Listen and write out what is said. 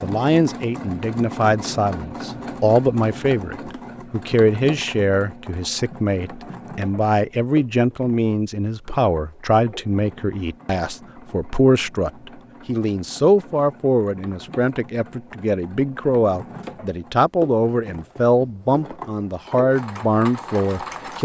The lions ate in dignified silence, all but my favorite, who carried his share to his sick mate, and by every gentle means in his power tried to make her eat last for poor Strut. He leaned so far forward in his frantic effort to get a big crow out that he toppled over and fell bump on the hard barn floor,